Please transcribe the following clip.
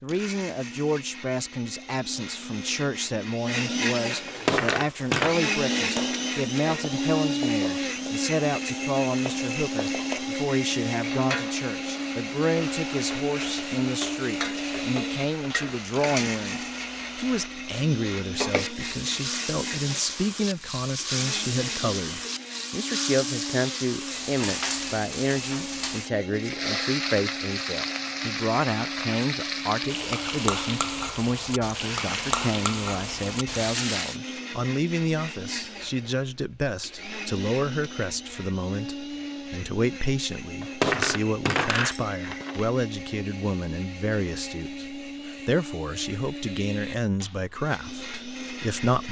The reason of George Bascom's absence from church that morning was that after an early breakfast, he had mounted Helen's mare and set out to call on Mr. Hooker before he should have gone to church. The groom took his horse in the street, and he came into the drawing room. She was angry with herself because she felt that in speaking of Coniston, she had colored. Mr. Shields has come to eminence by energy, integrity, and true faith in himself. He brought out Kane's Arctic expedition, from which the author, Dr. Kane, realized $70,000. On leaving the office, she judged it best to lower her crest for the moment and to wait patiently to see what would transpire. Well-educated woman and very astute. Therefore, she hoped to gain her ends by craft, if not